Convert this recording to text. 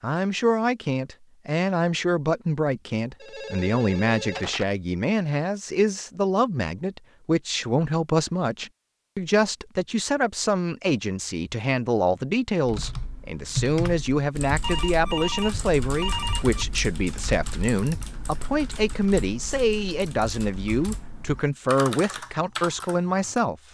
I'm sure I can't, and I'm sure Button-Bright can't. And the only magic the Shaggy Man has is the love magnet, which won't help us much. Suggest that you set up some agency to handle all the details. And as soon as you have enacted the abolition of slavery, which should be this afternoon, appoint a committee, say a dozen of you, to confer with Count Erskine and myself.